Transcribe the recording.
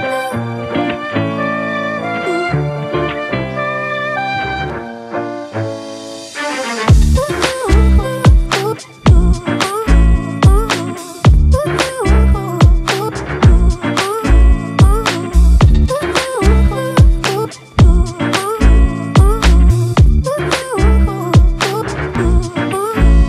(no speech)